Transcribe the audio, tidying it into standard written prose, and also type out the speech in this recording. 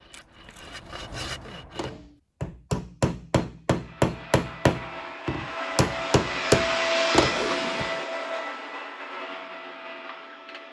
(no speech)